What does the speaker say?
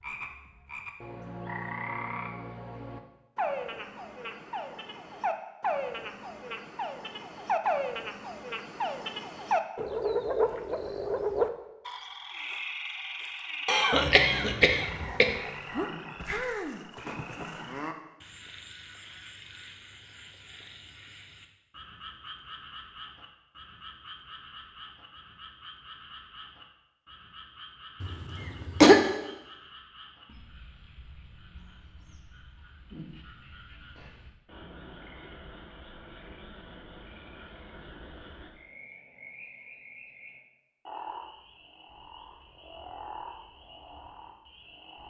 (no speech)